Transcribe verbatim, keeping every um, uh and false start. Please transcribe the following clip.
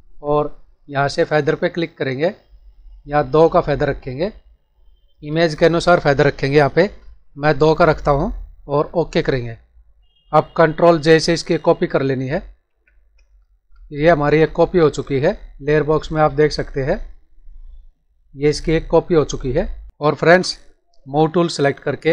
और यहाँ से फैदर पे क्लिक करेंगे, यहाँ दो का फैदर रखेंगे, इमेज के अनुसार फैदर रखेंगे। यहाँ पे मैं दो का रखता हूँ और ओके करेंगे। अब कंट्रोल जे से इसकी कॉपी कर लेनी है। ये हमारी एक कॉपी हो चुकी है, लेयर बॉक्स में आप देख सकते हैं ये इसकी एक कॉपी हो चुकी है। और फ्रेंड्स मूव टूल सेलेक्ट करके